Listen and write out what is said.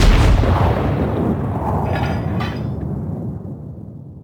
(no speech)